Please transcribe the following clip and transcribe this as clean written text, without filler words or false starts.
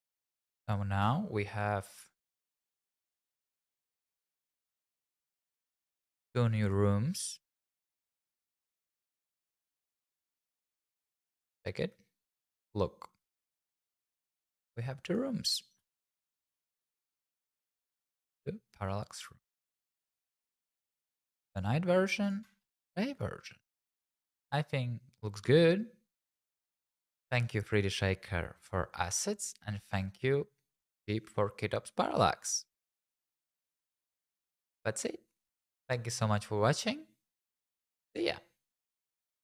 So now we have 2 new rooms. Check it. Look. We have 2 rooms. 2 parallax rooms. The night version, day version. I think looks good. Thank you, Freddie Shaker, for assets, and thank you, Peep, for Kitops Parallax. That's it. Thank you so much for watching. See ya.